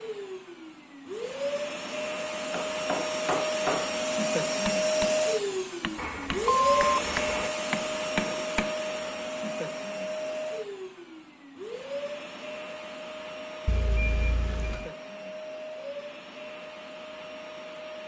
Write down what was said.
(no speech)